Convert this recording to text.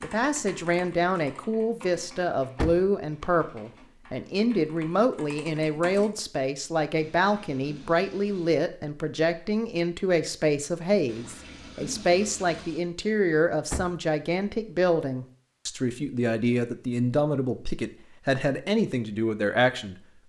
The passage ran down a cool vista of blue and purple and ended remotely in a railed space like a balcony brightly lit and projecting into a space of haze, a space like the interior of some gigantic building. To refute the idea that the indomitable picket had had anything to do with their action,